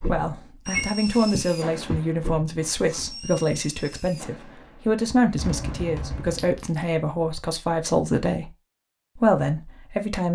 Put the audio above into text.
Well, after having torn the silver lace from the uniforms of his Swiss, because lace is too expensive, he would dismount his musketeers, because oats and hay of a horse cost 5 sols a day. Well then, every time